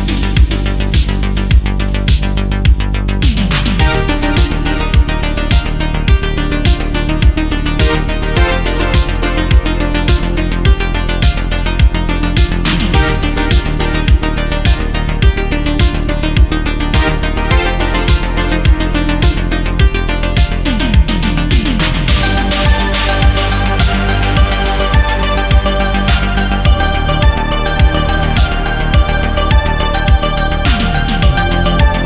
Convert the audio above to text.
(no speech)